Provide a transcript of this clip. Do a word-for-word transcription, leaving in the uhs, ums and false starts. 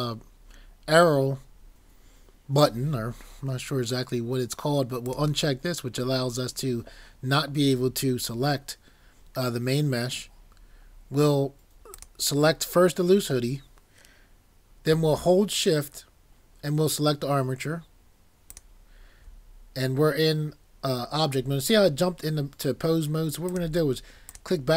uh, arrow button, or I'm not sure exactly what it's called, but we'll uncheck this, which allows us to not be able to select uh, the main mesh. We'll select first the loose hoodie, then we'll hold shift and we'll select the armature, and we're in uh, object mode. See how it jumped into pose mode? So what we're going to do is click back